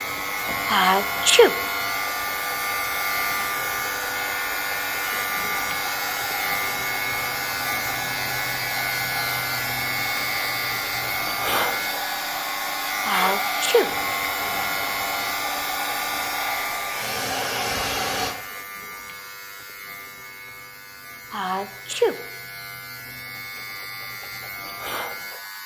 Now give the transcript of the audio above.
Achoo! Achoo! Achoo!